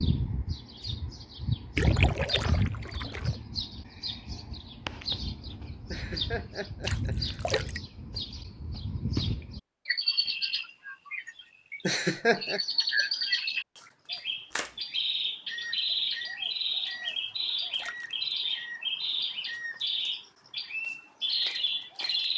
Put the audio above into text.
(no speech)